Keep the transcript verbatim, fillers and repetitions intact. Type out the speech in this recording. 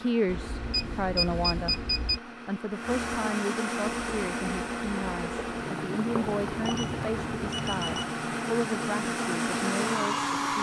Tears cried Onawandah, and for the first time Reuben saw tears in his keen eyes as the Indian boy turned his face to the sky, full of a gratitude that no words could